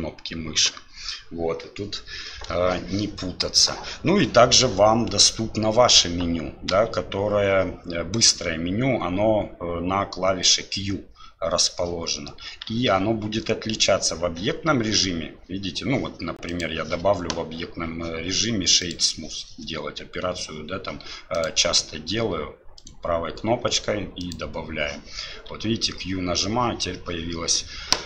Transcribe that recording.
кнопки мыши. Вот, и тут не путаться. Ну и также вам доступно ваше меню, да, которое быстрое меню, оно на клавише Q расположено. И оно будет отличаться в объектном режиме. Видите, ну вот, например, я добавлю в объектном режиме Shade Smooth. Делать операцию, да, там часто делаю. Правой кнопочкой и добавляем. Вот видите, Q нажимаю, теперь появилась